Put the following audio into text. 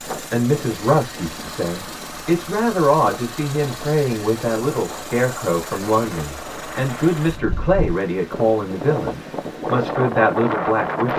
And Mrs. Rusk used to say, "It's rather odd to see him praying with that little scarecrow from London, and good Mr. Clay ready at call in the village. Much good that little black witch